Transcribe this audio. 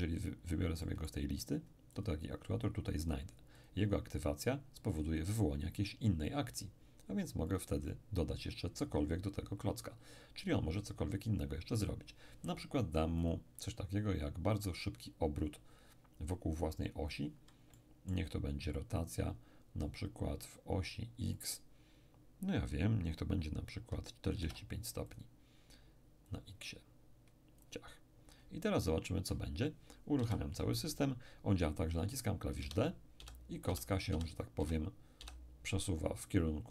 Jeżeli wybiorę sobie go z tej listy, to taki aktuator tutaj znajdę. Jego aktywacja spowoduje wywołanie jakiejś innej akcji, a więc mogę wtedy dodać jeszcze cokolwiek do tego klocka, czyli on może cokolwiek innego jeszcze zrobić. Na przykład dam mu coś takiego jak bardzo szybki obrót wokół własnej osi. Niech to będzie rotacja na przykład w osi X. No ja wiem, niech to będzie na przykład 45 stopni na X-ie. Ciach. I teraz zobaczymy, co będzie. Uruchamiam cały system. On działa tak, że naciskam klawisz D i kostka się, że tak powiem, przesuwa w kierunku